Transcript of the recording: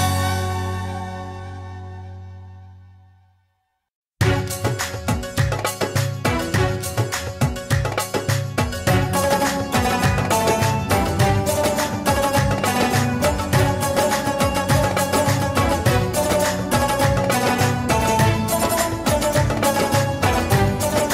(no speech)